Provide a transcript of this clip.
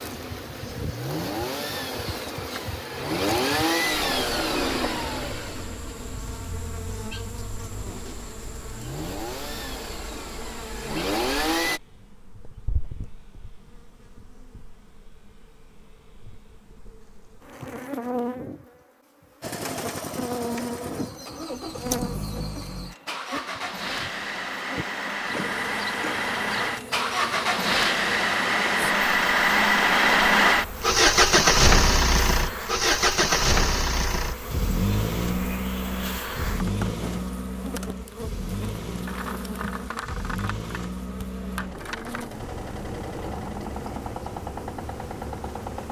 (no speech)